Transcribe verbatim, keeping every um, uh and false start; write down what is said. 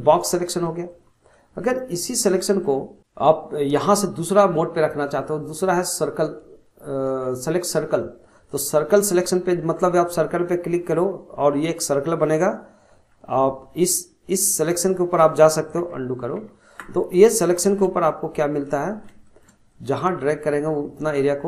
Box selection हो गया। अगर इसी सिलेक्शन को आप यहां से दूसरा मोड पे रखना चाहते हो, दूसरा है सर्कल, सेलेक्ट सर्कल, तो सर्कल सिलेक्शन पे मतलब आप सर्कल पे क्लिक करो और ये एक सर्कल बनेगा। आप इस इस सिलेक्शन के ऊपर आप जा सकते हो, अंडू करो, तो ये सिलेक्शन के ऊपर आपको क्या मिलता है, जहां ड्रैग करेंगे वो उतना एरिया को